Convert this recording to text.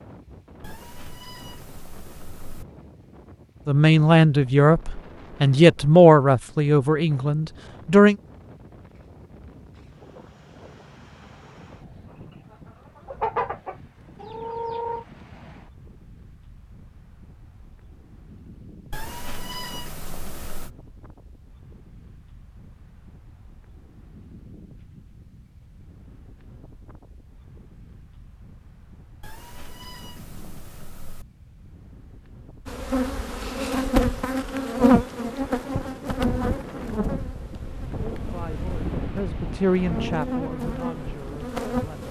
the mainland of Europe, and yet more roughly over England, during Presbyterian chapel of the